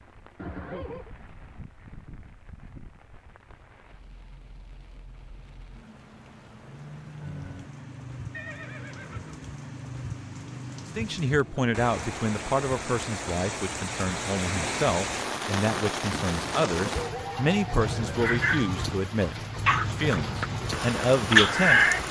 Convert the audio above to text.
Distinction here pointed out between the part of a person's life which concerns only himself and that which concerns others, many persons will refuse to admit feelings, and of the attempt